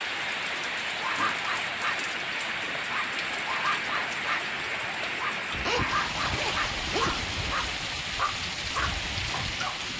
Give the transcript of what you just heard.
(no speech)